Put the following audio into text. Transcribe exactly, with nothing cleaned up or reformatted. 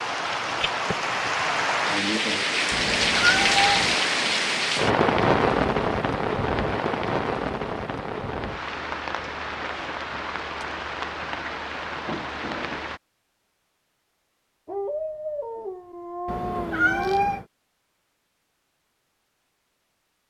(no speech)